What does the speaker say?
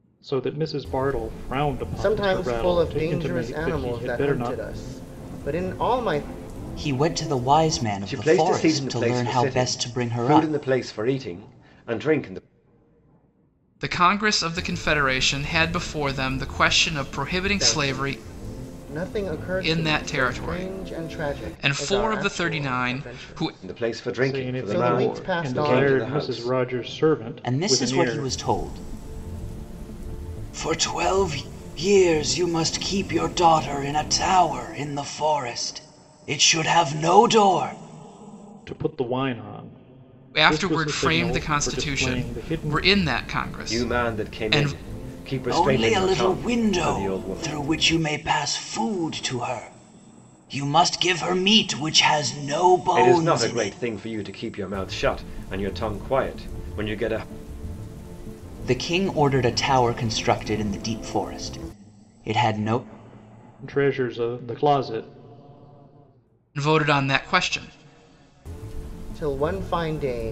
so that Mrs. Bartle frowned upon sometimes Mr. Rattle full of dangerous animals that hunted us. But in all my... He went to the wise man of the forest to learn how best to bring her up. Food in the place for eating, and drink in the... The Congress of the Confederation had before them the question of prohibiting slavery in that territory, and 4 of the 39 who... The place for drinking for the weeks passed on Mrs. Rogers' servant. And this is what he was told. For 12 years you must keep your daughter in a tower in the forest. It should have no door. To put the wine on. Afterward framed the Constitution were in that Congress. You man that came in, keep only a little window through which you may pass food to her. You must give her meat which has no bones. It is not a great thing for you to keep your mouth shut and your tongue quiet when you get a... The king ordered a tower constructed in the deep forest. It had no treasures of the closet. Voted on that question. Till one fine day